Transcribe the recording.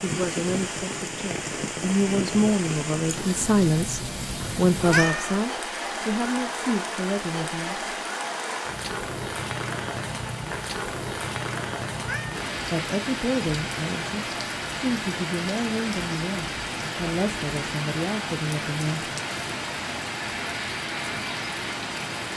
It was an unexpected check, and he was mourning over it in silence, when Father Absinthe, who had no teeth for letting it out, that every building, however, seemed to give you more room than you were, unless there was somebody else living up in there.